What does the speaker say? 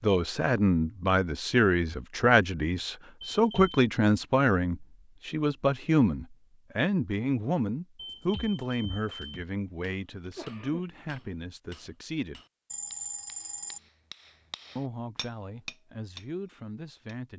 Though saddened by the series of tragedies so quickly transpiring, she was but human; and being woman, who can blame her for giving way to the subdued happiness that succeeded? Mohawk Valley, as viewed from this vantage